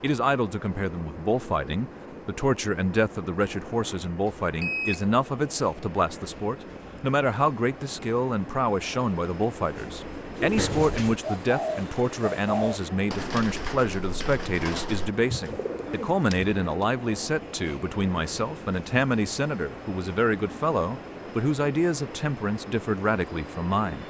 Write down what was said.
It is idle to compare them with bullfighting. The torture and death of the wretched horses in bullfighting is enough of itself to blast the sport, no matter how great the skill and prowess shown by the bullfighters. Any sport in which the death and torture of animals is made to furnish pleasure to the spectators is debasing. It culminated in a lively set-to between myself and a Tammany senator who was a very good fellow, but whose ideas of temperance differed radically from mine.